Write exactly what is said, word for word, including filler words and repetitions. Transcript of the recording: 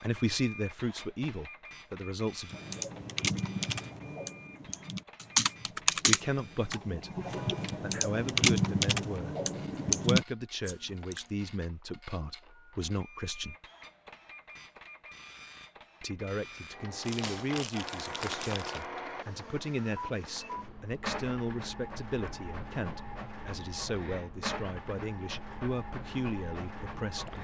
And if we see that their fruits were evil, that the results of... We cannot but admit that however good the men were, the work of the church in which these men took part was not Christian. Directed to concealing the real duties of Christianity and to putting in their place an external respectability and cant, as it is so well described by the English, who are peculiarly oppressed